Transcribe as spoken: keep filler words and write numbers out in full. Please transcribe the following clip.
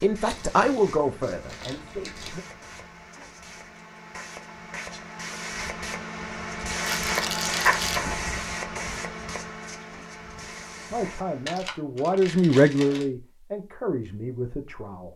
In fact, I will go further and state... My Time Master waters me regularly and curries me with a trowel.